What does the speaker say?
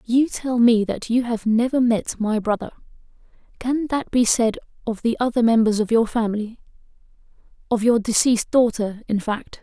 You tell me that you have never met my brother. Can that be said of the other members of your family? Of your deceased daughter, in fact?